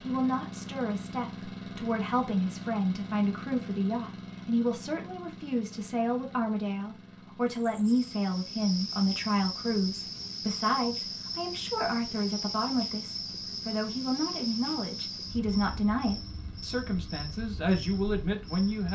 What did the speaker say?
He will not stir a step toward helping his friend to find a crew for the yacht, and he will certainly refuse to sail with Armadale, or to let me sail with him on the trial cruise. Besides, I am sure Arthur is at the bottom of this, for though he will not acknowledge, he does not deny it. Circumstances, as you will admit when you